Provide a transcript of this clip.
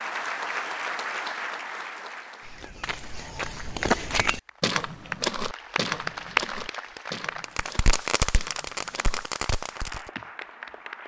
(no speech)